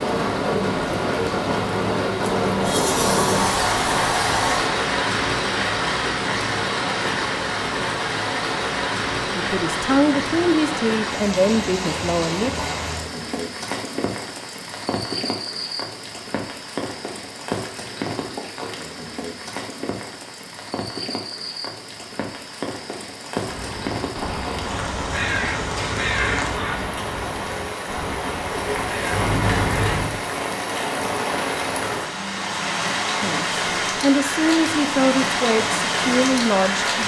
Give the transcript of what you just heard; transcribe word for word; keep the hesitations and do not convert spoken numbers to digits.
Put his tongue between his teeth and then bit his lower lip. And as soon as he felt its weight securely lodged